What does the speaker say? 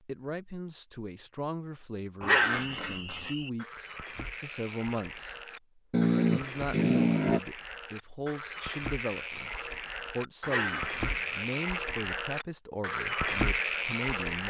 It ripens to a stronger flavor in from 2 weeks to several months, but is not so good if holes should develop in it. Port Salut, named for the Trappist order and its Canadian